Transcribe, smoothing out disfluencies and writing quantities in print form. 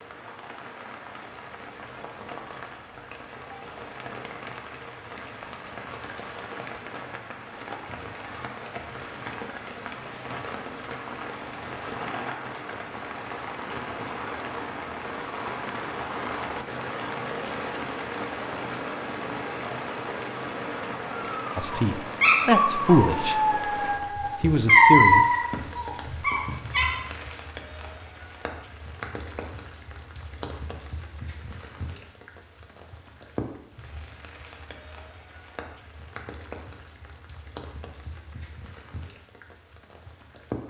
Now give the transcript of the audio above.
Teeth. That's foolish. He was a Syrian.